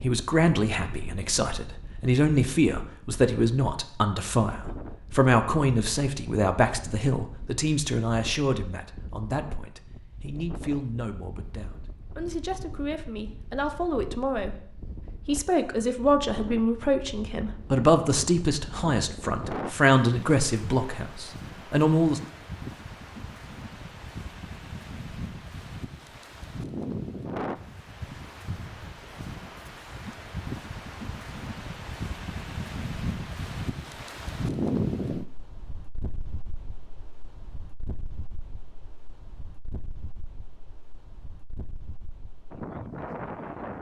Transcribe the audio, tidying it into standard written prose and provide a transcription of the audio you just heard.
He was grandly happy and excited, and his only fear was that he was not under fire. From our coign of safety with our backs to the hill, the teamster and I assured him that, on that point, he need feel no morbid doubt. "Only suggest a career for me, and I'll follow it tomorrow." He spoke as if Roger had been reproaching him. But above the steepest, highest front frowned an aggressive blockhouse, and on all the...